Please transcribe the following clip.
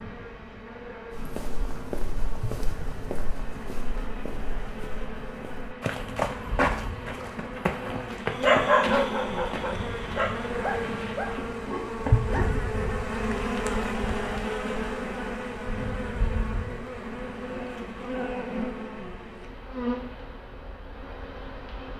(no speech)